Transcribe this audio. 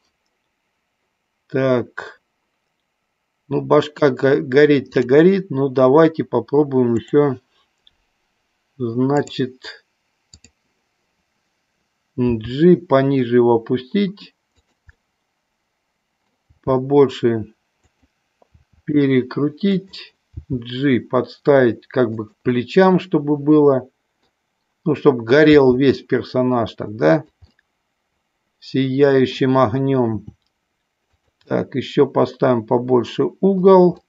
Так. Ну, башка гореть-то горит. Ну, давайте попробуем еще. Значит, G пониже его опустить. Побольше перекрутить. G подставить как бы к плечам, чтобы было. Ну, чтобы горел весь персонаж тогда. Сияющим огнем. Так, еще поставим побольше угол.